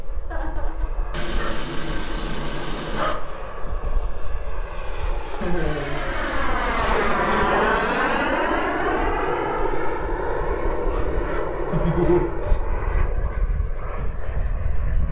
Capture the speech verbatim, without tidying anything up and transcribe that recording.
(no speech)